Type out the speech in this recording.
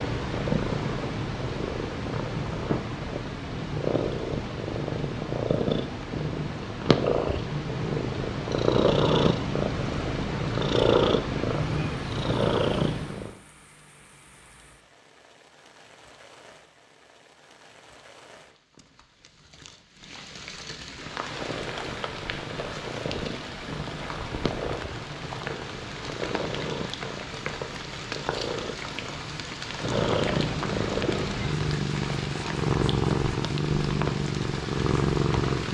(no speech)